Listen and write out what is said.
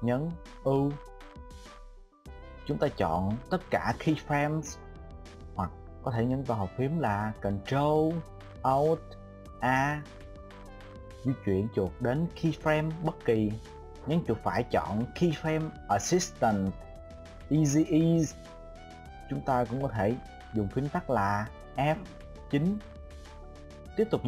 nhấn U. Chúng ta chọn tất cả keyframes, hoặc có thể nhấn vào hộp phím là Ctrl Alt A, di chuyển chuột đến keyframe bất kỳ, nhấn chuột phải chọn Keyframe Assistant Easy Ease. Chúng ta cũng có thể dùng phím tắt là F9. Tiếp tục